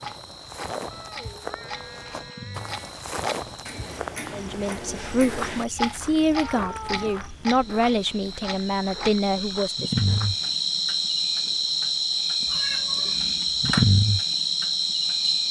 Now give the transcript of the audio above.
Benjamin, it's a proof of my sincere regard for you. Not relish meeting a man at dinner who was this.